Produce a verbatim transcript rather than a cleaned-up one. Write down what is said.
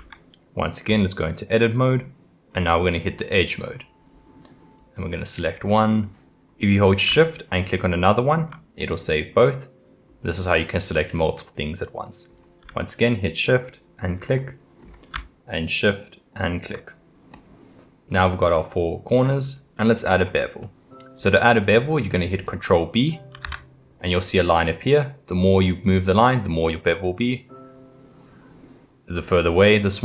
Once again, let's go into edit mode, and now we're going to hit the edge mode. And we're going to select one. If you hold shift and click on another one, it'll save both. This is how you can select multiple things at once. Once again, hit shift and click, and shift and click. Now we've got our four corners, and let's add a bevel. So to add a bevel, you're going to hit control B, and you'll see a line appear. The more you move the line, the more your bevel will be. The further away, the smaller